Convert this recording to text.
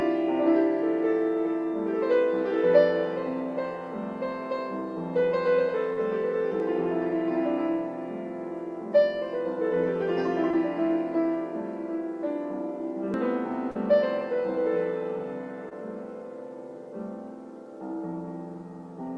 (no speech)